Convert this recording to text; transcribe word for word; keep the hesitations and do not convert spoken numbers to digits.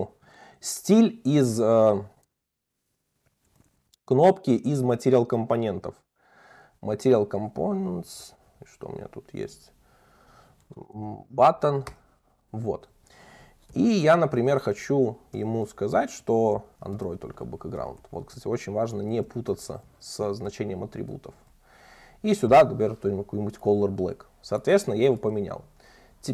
Стиль из э, кнопки из материал компонентов. Material Components. Что у меня тут есть? Button. Вот. И я, например, хочу ему сказать, что Android только background. Вот, кстати, очень важно не путаться со значением атрибутов. И сюда, например, какой-нибудь color black. Соответственно, я его поменял.